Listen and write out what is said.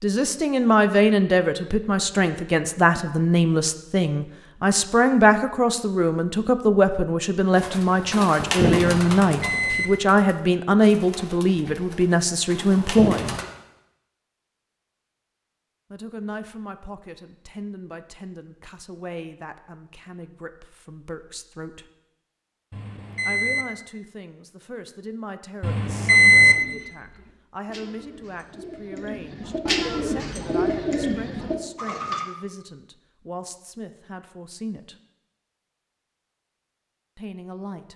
Desisting in my vain endeavor to pit my strength against that of the nameless thing, I sprang back across the room and took up the weapon which had been left in my charge earlier in the night, but which I had been unable to believe it would be necessary to employ. I took a knife from my pocket and tendon by tendon cut away that uncanny grip from Burke's throat. I realized two things. The first, that in my terror at the suddenness of the attack, I had omitted to act as prearranged. The second, that I had respected the strength of the visitant, whilst Smith had foreseen it. Obtaining a light.